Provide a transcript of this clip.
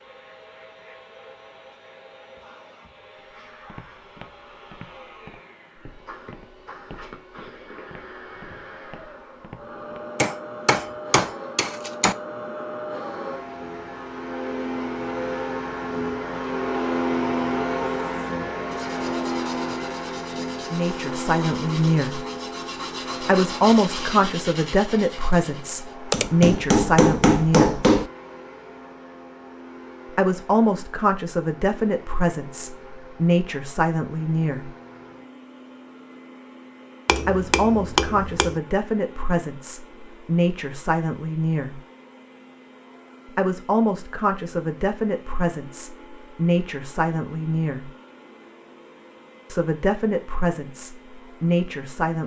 Nature silently near. I was almost conscious of a definite presence. Nature silently near. I was almost conscious of a definite presence. Nature silently near. I was almost conscious of a definite presence. Nature silently near. I was almost conscious of a definite presence. Nature silently near. Of a definite presence. Nature silently